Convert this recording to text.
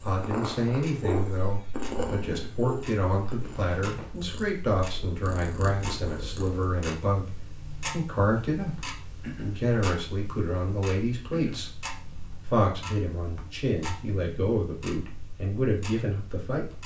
Todd didn't say anything, though, but just forked it onto the platter and scraped off some dry grass and a sliver and a bug, and carved it up, and generously put it on the ladies' plates. Fox bit him on the chin. He let go of the boot, and would have given up the fight,